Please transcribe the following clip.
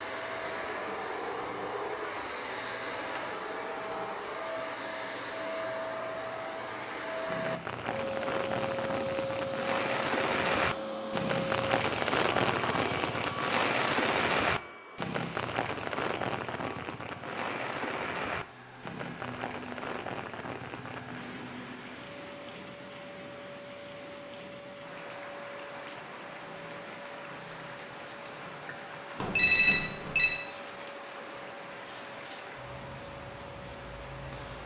(no speech)